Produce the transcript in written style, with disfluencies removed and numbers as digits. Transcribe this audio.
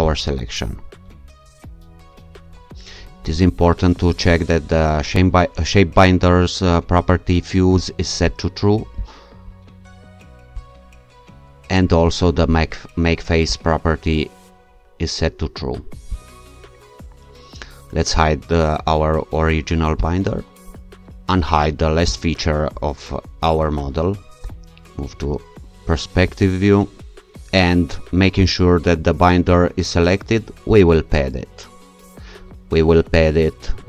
our selection. It is important to check that the shape binders property fuse is set to true, and also the make face property is set to true. Let's hide our original binder, unhide the last feature of our model, move to perspective view, and making sure that the binder is selected, we will pad it. We will pad it